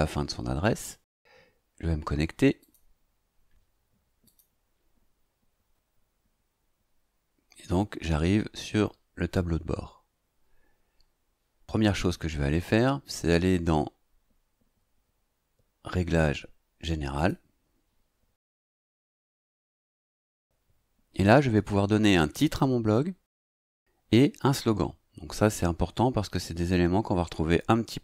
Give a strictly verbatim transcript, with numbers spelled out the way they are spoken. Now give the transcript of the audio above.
la fin de son adresse. Je vais me connecter. Et donc j'arrive sur le tableau de bord. Première chose que je vais aller faire, c'est aller dans Réglages général. Et là, je vais pouvoir donner un titre à mon blog et un slogan. Donc ça, c'est important parce que c'est des éléments qu'on va retrouver un petit